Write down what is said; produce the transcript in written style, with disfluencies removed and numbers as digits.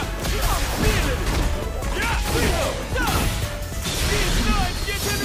(no speech)